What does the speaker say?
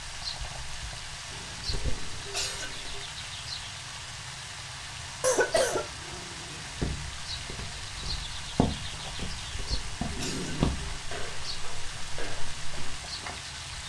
(no speech)